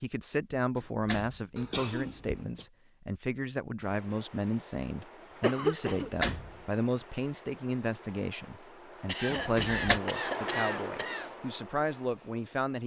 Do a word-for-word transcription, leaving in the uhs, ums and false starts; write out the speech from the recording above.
He could sit down before a mass of incoherent statements and figures that would drive most men insane, and elucidate them by the most painstaking investigation, and feel pleasure in the work. The cowboy, whose surprised look when he found that he